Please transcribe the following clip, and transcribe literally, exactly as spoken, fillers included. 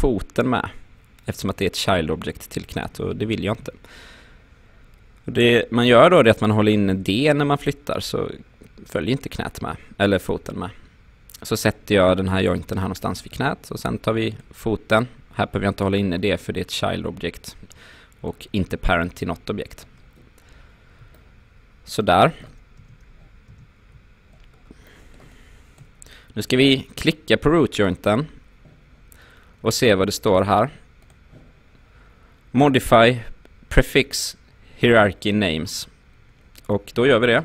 foten med. Eftersom att det är ett child object till knät, och det vill jag inte. Och det man gör då är att man håller in D när man flyttar, så följer inte knät med, eller foten med. Så sätter jag den här jointen här någonstans vid knät, och sen tar vi foten. Här behöver jag inte hålla inne det, för det är ett child object och inte parent till något objekt. Så där. Nu ska vi klicka på root jointen och se vad det står här. Modify prefix hierarchy names. Och då gör vi det.